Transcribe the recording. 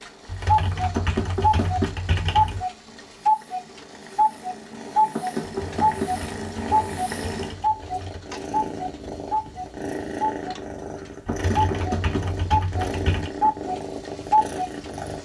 (no speech)